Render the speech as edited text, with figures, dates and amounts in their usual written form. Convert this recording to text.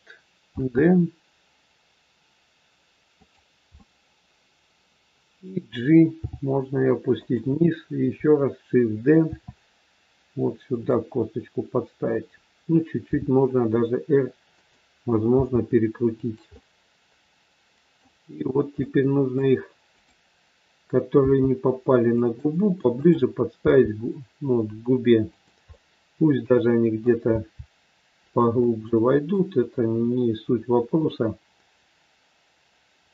and then и G можно ее опустить вниз, и еще раз Shift-D вот сюда косточку подставить. Ну, чуть-чуть можно даже R, возможно, перекрутить. И вот теперь нужно их, которые не попали на губу, поближе подставить, ну, к губе. Пусть даже они где-то поглубже войдут, это не суть вопроса.